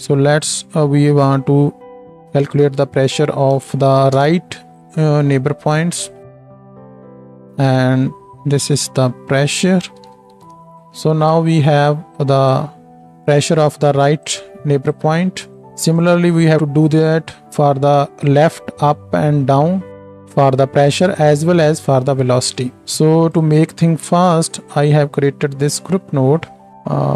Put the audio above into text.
So we want to calculate the pressure of the right neighbor points, and this is the pressure. So now we have the pressure of the right neighbor point. Similarly, we have to do that for the left up and down for the pressure as well as for the velocity. So to make things fast, I have created this group node